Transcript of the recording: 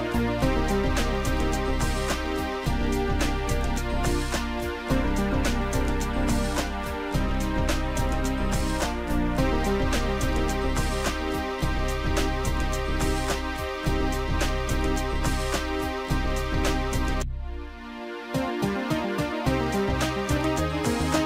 (no speech)